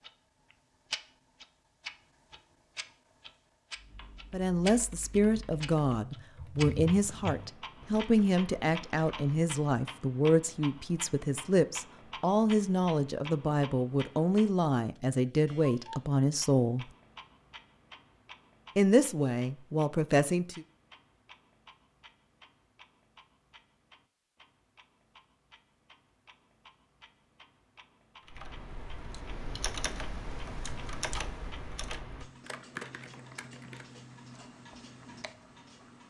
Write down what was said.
But unless the Spirit of God were in his heart, helping him to act out in his life the words he repeats with his lips, all his knowledge of the Bible would only lie as a dead weight upon his soul. In this way, while professing to